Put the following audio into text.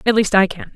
At least I can.